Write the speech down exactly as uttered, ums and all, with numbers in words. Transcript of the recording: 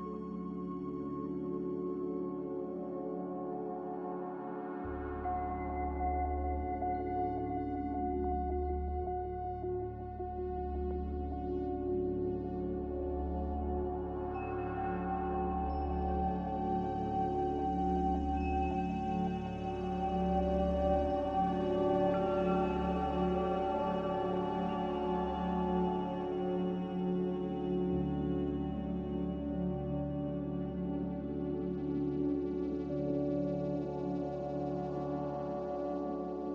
(no speech)